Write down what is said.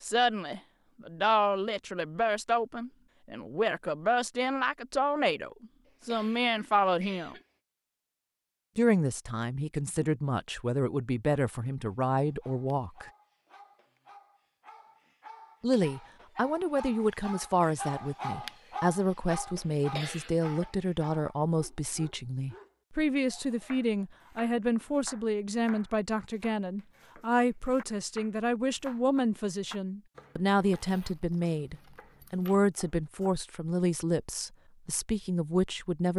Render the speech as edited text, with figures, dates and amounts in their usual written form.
Suddenly, the door literally burst open, and Whitaker burst in like a tornado. Some men followed him. During this time, he considered much whether it would be better for him to ride or walk. "Lily, I wonder whether you would come as far as that with me." As the request was made, Mrs. Dale looked at her daughter almost beseechingly. "Previous to the feeding, I had been forcibly examined by Dr. Gannon, I protesting that I wished a woman physician." But now the attempt had been made, and words had been forced from Lily's lips, the speaking of which would never